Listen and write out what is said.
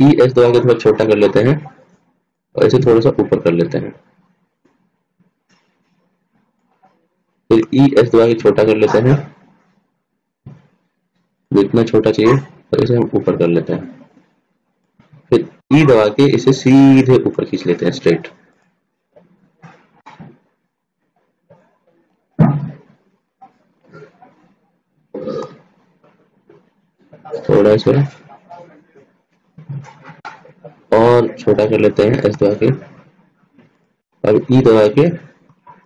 ES दबा के थोड़ा छोटा कर लेते हैं और इसे थोड़ा सा ऊपर कर लेते हैं। फिर ES दबा के छोटा कर लेते हैं, जितना छोटा चाहिए, और इसे हम ऊपर कर लेते हैं। फिर E दबा के इसे सीधे ऊपर खींच लेते हैं, स्ट्रेट। थोड़ा इसे और छोटा कर लेते हैं S दबा के, और E दबा के